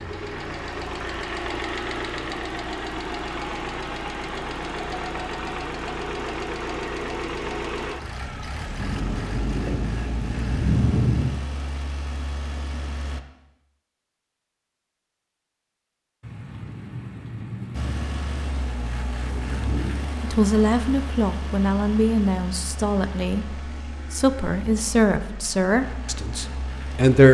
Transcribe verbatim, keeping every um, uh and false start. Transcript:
It was eleven o'clock when Allenby announced stolidly, "Supper is served, sir." Enter